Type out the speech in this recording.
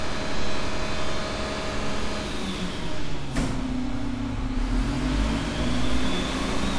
(no speech)